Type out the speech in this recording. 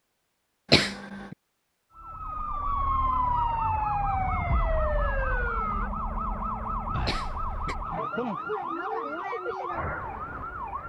(no speech)